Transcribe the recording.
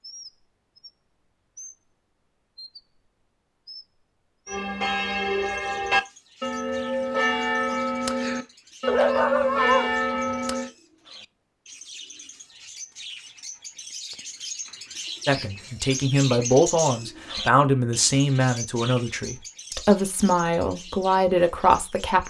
Second, and taking him by both arms, bound him in the same manner to another tree. Of a smile glided across the captain.